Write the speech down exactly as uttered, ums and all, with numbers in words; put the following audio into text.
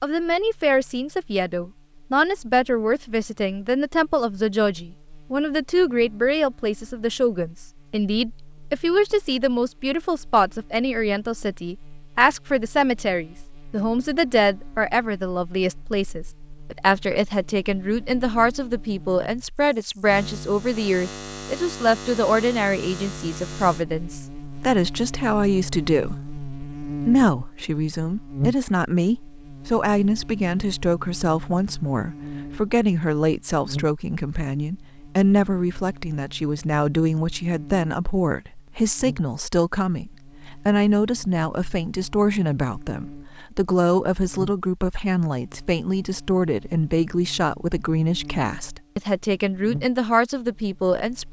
Of the many fair scenes of Yedo, none is better worth visiting than the temple of Zōjōji, one of the two great burial places of the Shoguns. Indeed, if you wish to see the most beautiful spots of any Oriental city, ask for the cemeteries. The homes of the dead are ever the loveliest places. But after it had taken root in the hearts of the people and spread its branches over the earth, it was left to the ordinary agencies of Providence. That is just how I used to do. No, she resumed, it is not me. So Agnes began to stroke herself once more, forgetting her late self-stroking companion, and never reflecting that she was now doing what she had then abhorred. His signals still coming, and I noticed now a faint distortion about them, the glow of his little group of handlights faintly distorted and vaguely shot with a greenish cast. It had taken root in the hearts of the people and